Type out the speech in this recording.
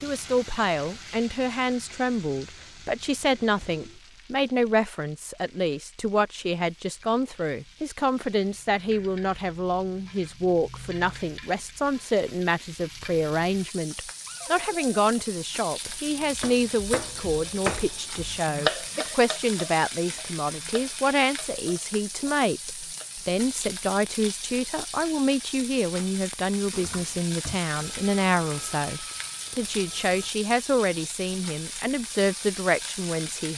She was still pale, and her hands trembled, but she said nothing, made no reference, at least, to what she had just gone through. His confidence that he will not have long his walk for nothing rests on certain matters of prearrangement. Not having gone to the shop, he has neither whipcord nor pitch to show. If questioned about these commodities, what answer is he to make? Then, said Guy to his tutor, I will meet you here when you have done your business in the town, in an hour or so. The Jude shows she has already seen him, and observes the direction whence he